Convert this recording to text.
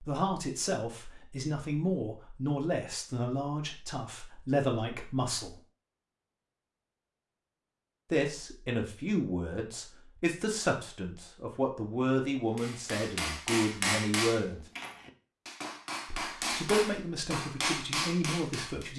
The heart itself is nothing more nor less than a large, tough, leather-like muscle. This, in a few words, is the substance of what the worthy woman said in a good many words. So don't make the mistake of attributing any more of this virtue